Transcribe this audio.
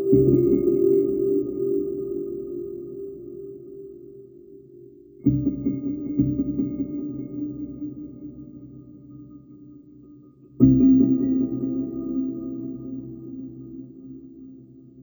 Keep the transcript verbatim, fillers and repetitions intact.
(no speech)